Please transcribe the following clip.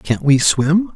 Can't we swim?